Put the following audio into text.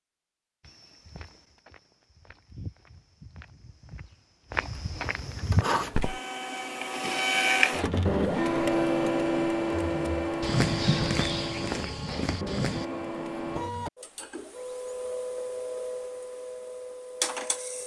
(no speech)